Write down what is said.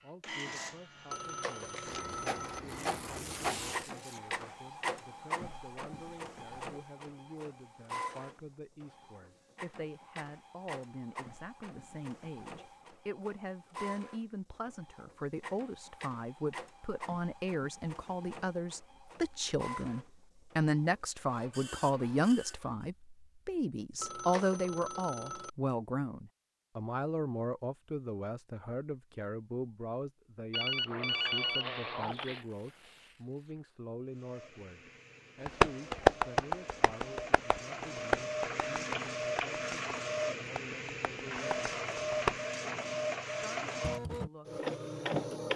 All through the first half of June, in the neighborhood developed the wandering caribou having lured them farther the eastward. If they had all been exactly the same age, it would have been even pleasanter, for the oldest 5 would put on airs and call the others the children, and the next 5 would call the youngest 5 babies, although they were all well grown. A mile or more off to the west, a herd of caribou browsed the young green shoots of the fungal growth, moving slowly northward. As he reached the nearest farm,